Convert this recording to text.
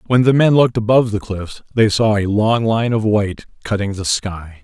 When the men looked above the cliffs, they saw a long line of white cutting the sky.